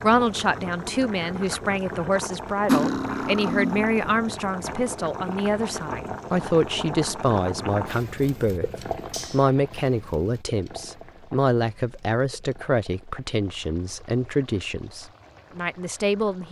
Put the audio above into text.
Ronald shot down 2 men who sprang at the horse's bridle, and he heard Mary Armstrong's pistol on the other side. I thought she despised my country birth, my mechanical attempts, my lack of aristocratic pretensions and traditions. Night in the stable, and